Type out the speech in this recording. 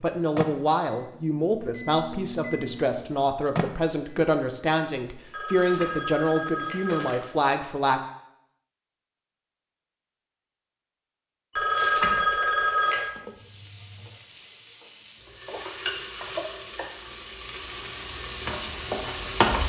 But in a little while, Eumolpus, mouthpiece of the distressed and author of the present good understanding, fearing that the general good humor might flag for lack